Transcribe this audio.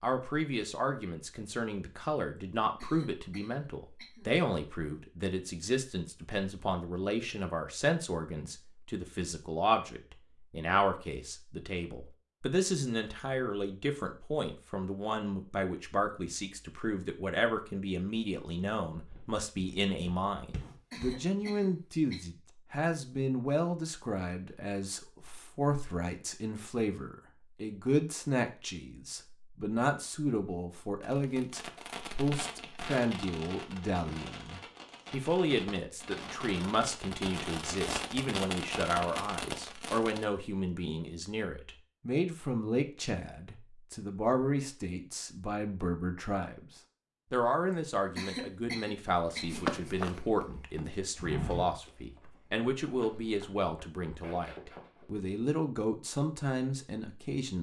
Our previous arguments concerning the color did not prove it to be mental. They only proved that its existence depends upon the relation of our sense organs to the physical object, in our case, the table. But this is an entirely different point from the one by which Berkeley seeks to prove that whatever can be immediately known must be in a mind. The genuine Tilsit has been well described as forthright in flavor, a good snack cheese, but not suitable for elegant postprandial dallying. He fully admits that the tree must continue to exist even when we shut our eyes, or when no human being is near it. Made from Lake Chad to the Barbary States by Berber tribes. There are in this argument a good many fallacies which have been important in the history of philosophy, and which it will be as well to bring to light. With a little goat sometimes and occasionally